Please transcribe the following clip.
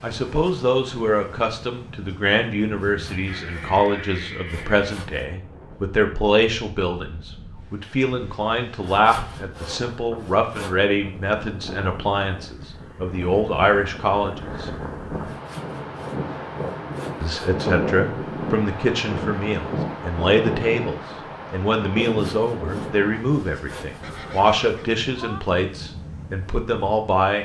I suppose those who are accustomed to the grand universities and colleges of the present day, with their palatial buildings, would feel inclined to laugh at the simple, rough and ready methods and appliances of the old Irish colleges, etc., from the kitchen for meals, and lay the tables. And when the meal is over, they remove everything, wash up dishes and plates, and put them all by